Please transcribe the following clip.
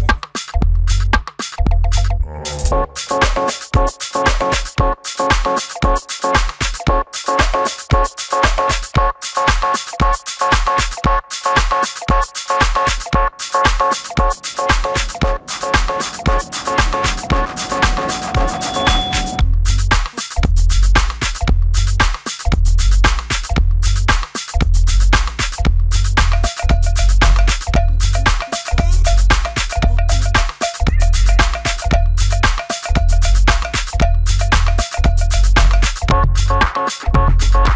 (no speech)